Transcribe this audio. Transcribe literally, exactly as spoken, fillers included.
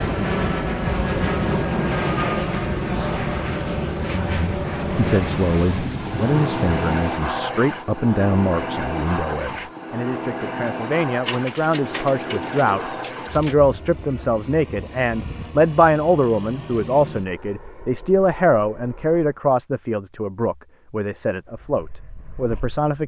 he said slowly, running his finger and making straight up and down marks on the window ledge. In the District of Transylvania, when the ground is parched with drought, some girls strip themselves naked and, led by an older woman, who is also naked, they steal a harrow and carry it across the fields to a brook, where they set it afloat. With a personification